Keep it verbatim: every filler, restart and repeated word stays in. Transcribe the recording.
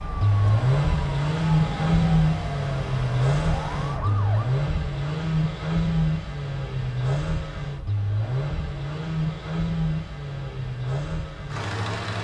(no speech)